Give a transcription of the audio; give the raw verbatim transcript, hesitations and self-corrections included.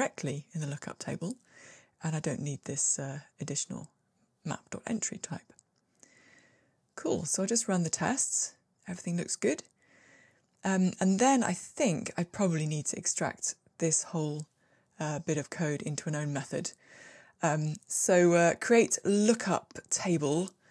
correctly in the lookup table, and I don't need this uh, additional map.entry type. Cool, so I'll just run the tests. Everything looks good. Um, and then I think I probably need to extract this whole uh, bit of code into an own method. Um, so uh, create lookup table